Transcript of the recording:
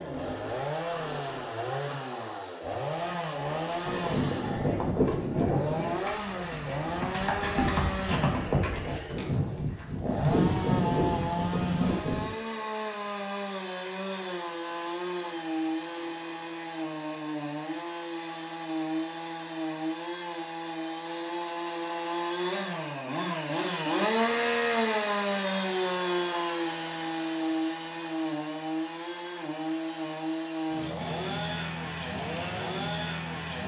(no speech)